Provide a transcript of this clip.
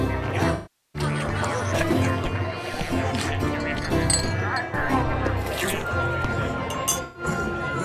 (no speech)